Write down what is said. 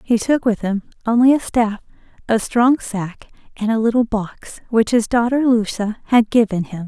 He took with him only a staff, a strong sack, and a little box, which his daughter Lucia had given him.